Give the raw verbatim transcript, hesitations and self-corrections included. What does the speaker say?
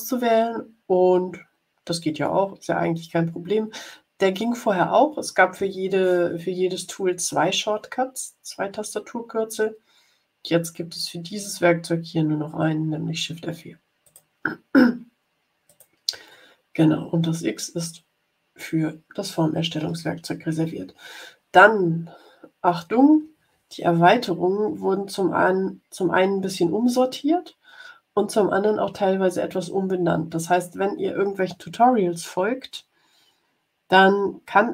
auszuwählen und das geht ja auch, ist ja eigentlich kein Problem. Der ging vorher auch. Es gab für, jede, für jedes Tool zwei Shortcuts, zwei Tastaturkürzel. Jetzt gibt es für dieses Werkzeug hier nur noch einen, nämlich Shift F vier. Genau, und das X ist für das Formerstellungswerkzeug reserviert. Dann, Achtung, die Erweiterungen wurden zum einen, zum einen ein bisschen umsortiert und zum anderen auch teilweise etwas umbenannt. Das heißt, wenn ihr irgendwelchen Tutorials folgt, dann kann